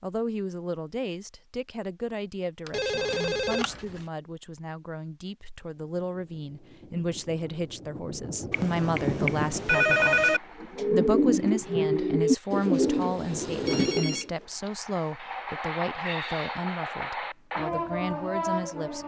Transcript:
Although he was a little dazed, Dick had a good idea of direction, and he plunged through the mud, which was now growing deep toward the little ravine in which they had hitched their horses. My mother, the last path of halt. The book was in his hand, and his form was tall and stately, and his step so slow that the white hair fell unruffled, while the grand words on his lips